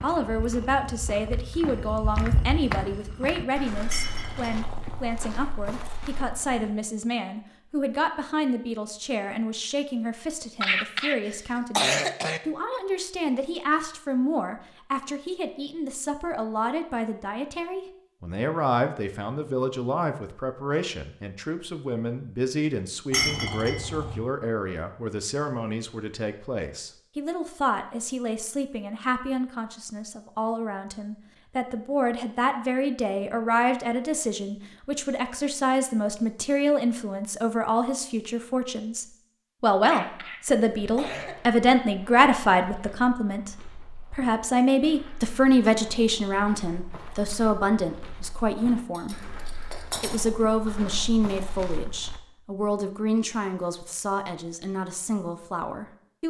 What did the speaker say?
Oliver was about to say that he would go along with anybody with great readiness when, glancing upward, he caught sight of Mrs. Mann, who had got behind the beetle's chair and was shaking her fist at him with a furious countenance. Do I understand that he asked for more after he had eaten the supper allotted by the dietary? When they arrived, they found the village alive with preparation, and troops of women busied in sweeping the great circular area where the ceremonies were to take place. He little thought, as he lay sleeping in happy unconsciousness of all around him, that the board had that very day arrived at a decision which would exercise the most material influence over all his future fortunes. "Well, well," said the beetle, evidently gratified with the compliment. "Perhaps I may be." The ferny vegetation around him, though so abundant, was quite uniform. It was a grove of machine-made foliage, a world of green triangles with saw edges and not a single flower.